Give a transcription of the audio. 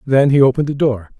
Then he opened the door.